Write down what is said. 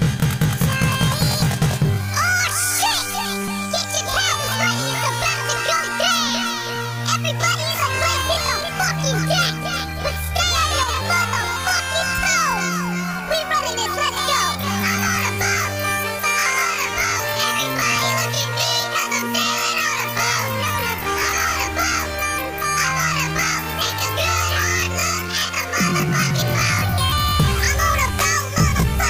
(no speech)